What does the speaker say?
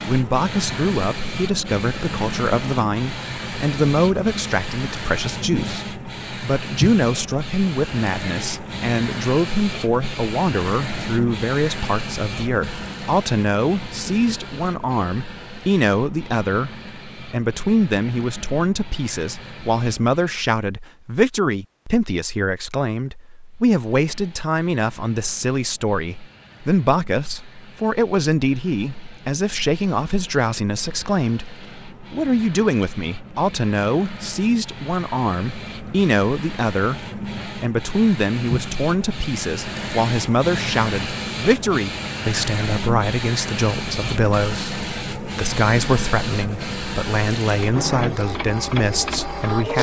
When Bacchus grew up, he discovered the culture of the vine and the mode of extracting its precious juice. But Juno struck him with madness and drove him forth a wanderer through various parts of the earth. Autonoe seized one arm, Ino the other, and between them he was torn to pieces, while his mother shouted, "Victory!" Pentheus here exclaimed, "We have wasted time enough on this silly story." Then Bacchus, for it was indeed he, as if shaking off his drowsiness, exclaimed, "What are you doing with me?" Autonoe seized one arm, Ino the other, and between them he was torn to pieces, while his mother shouted, "Victory!" They stand upright against the jolts of the billows. The skies were threatening, but land lay inside those dense mists, and we had